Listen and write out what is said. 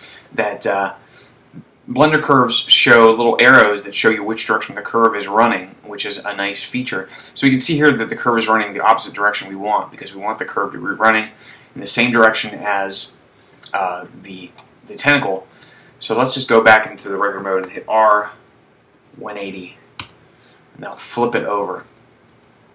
that Blender curves show little arrows that show you which direction the curve is running, which is a nice feature. So we can see here that the curve is running the opposite direction we want, because we want the curve to be running in the same direction as the tentacle. So let's just go back into the regular mode and hit R 180, and now flip it over.